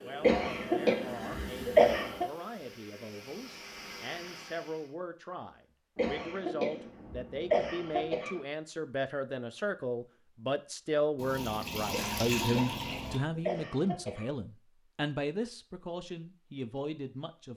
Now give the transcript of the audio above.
Well, there are a variety of ovals, and several were tried, with the result that they could be made to answer better than a circle, but still were not right. Allowed him to have even a glimpse of Helen, and by this precaution he avoided much of